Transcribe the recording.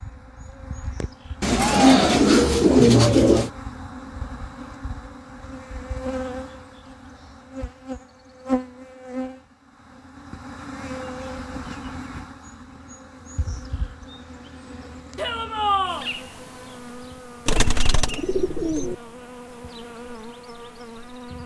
(no speech)